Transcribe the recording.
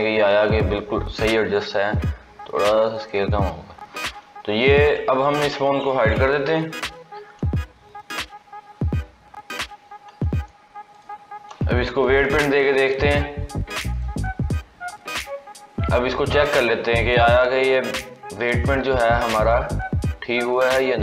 ये आया कि बिल्कुल सही एडजस्ट है, थोड़ा सा स्केल कम होगा। तो ये अब हम इस फ़ोन को हाइड कर देते हैं। अब इसको वेट प्रिंट दे के देखते हैं। अब इसको चेक कर लेते हैं कि आया कि ये वेट प्रिंट जो है हमारा ठीक हुआ है या नहीं।